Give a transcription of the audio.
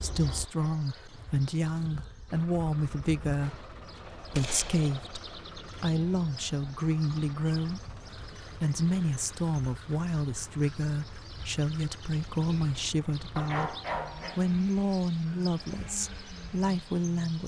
still strong and young and warm with vigor, though scathed, I long shall greenly grow, and many a storm of wildest rigour shall yet break all my shivered bough, when lorn and loveless life will languish